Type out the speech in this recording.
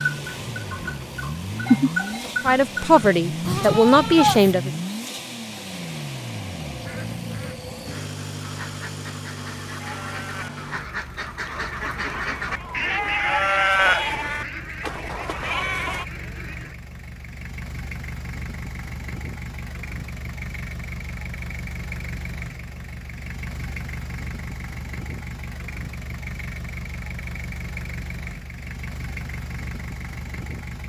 Pride of poverty that will not be ashamed of it.